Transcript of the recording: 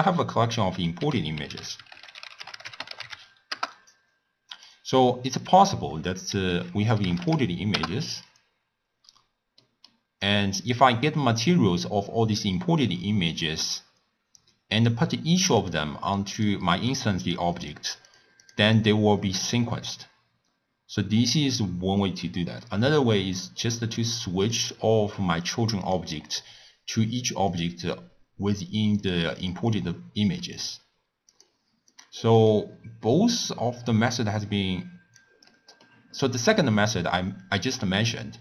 I have a collection of imported images. So it's possible that we have imported images, and if I get materials of all these imported images and put each of them onto my instantly object, then they will be sequenced. So this is one way to do that. Another way is just to switch off my children object to each object within the imported images. So both of the method has been, so the second method I just mentioned